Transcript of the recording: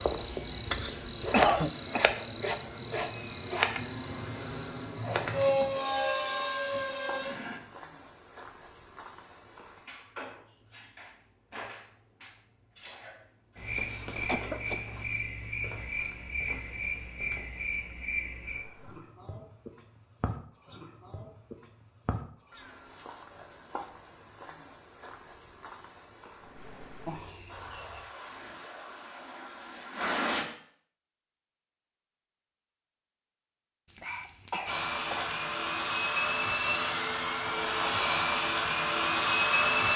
(no speech)